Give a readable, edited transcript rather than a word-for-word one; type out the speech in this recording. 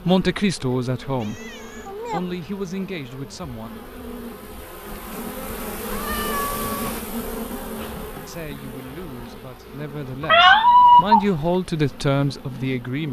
Monte Cristo was at home. Only he was engaged with someone. Say you will lose, but nevertheless, mind you hold to the terms of the agreement.